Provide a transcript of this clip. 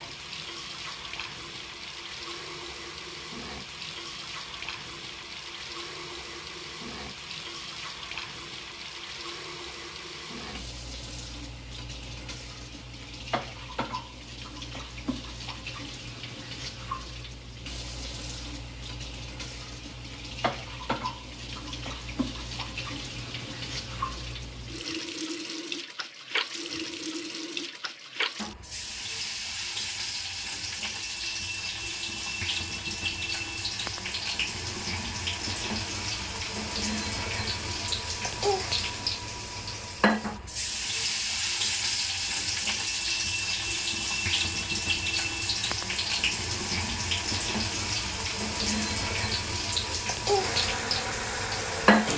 (no speech)